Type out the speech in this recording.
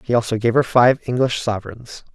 He also gave her 5 English sovereigns.